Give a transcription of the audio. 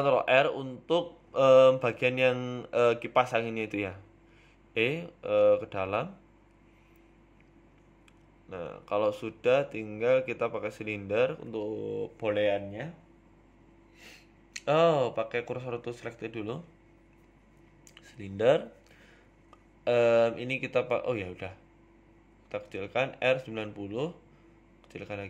row R untuk bagian yang kipas anginnya itu ya. Ke dalam. Nah, kalau sudah tinggal kita pakai silinder untuk boleannya. Pakai kursor to selected dulu. Silinder. Ini kita udah. Kita kecilkan R90. Kecilkan lagi.